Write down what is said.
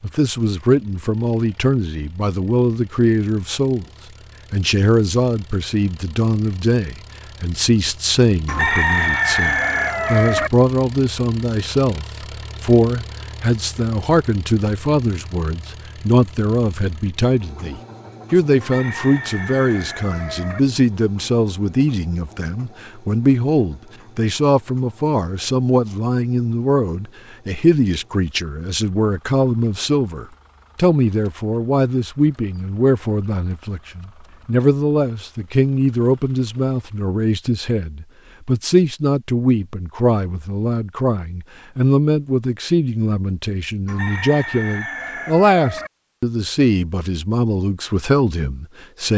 But this was written from all eternity by the will of the Creator of souls. And Scheherazade perceived the dawn of day, and ceased saying the permitted say. Thou hast brought all this on thyself, for, hadst thou hearkened to thy father's words, naught thereof had betided thee. Here they found fruits of various kinds, and busied themselves with eating of them, when behold, they saw from afar, somewhat lying in the road, a hideous creature, as it were a column of silver. Tell me, therefore, why this weeping, and wherefore thine affliction? Nevertheless, the king neither opened his mouth nor raised his head, but ceased not to weep and cry with a loud crying, and lament with exceeding lamentation, and ejaculate, Alas! to the sea, but his Mamelukes withheld him, saying,